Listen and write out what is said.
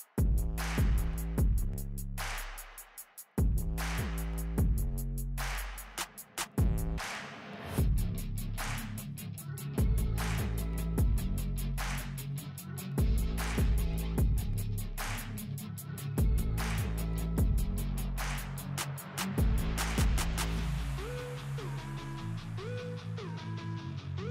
(no speech)